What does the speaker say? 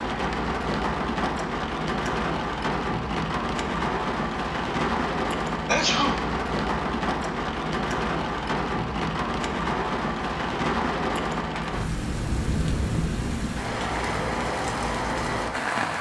(no speech)